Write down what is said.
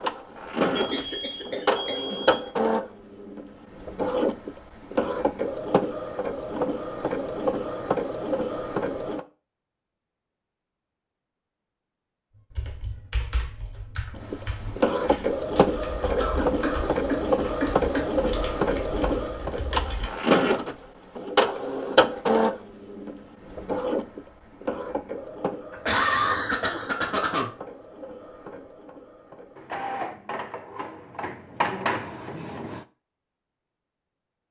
(no speech)